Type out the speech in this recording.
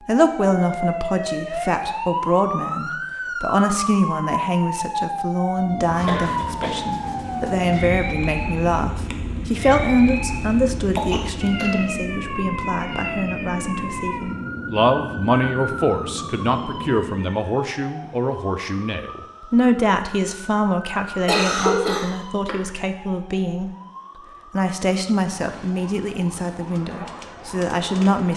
They look well enough on a podgy, fat or broad man, but on a skinny one they hang with such a forlorn, dying death expression that they invariably make me laugh. She felt and understood the extreme intimacy which would be implied by her not rising to receive him. Love, money, or force could not procure from them a horseshoe or a horseshoe nail. No doubt he is far more calculating and artful than I thought he was capable of being, and I stationed myself immediately inside the window so that I should not miss